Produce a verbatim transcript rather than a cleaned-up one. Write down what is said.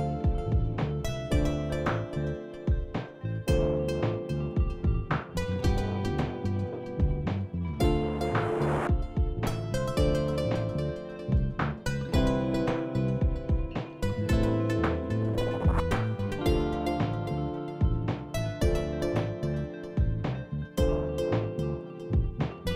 (no speech)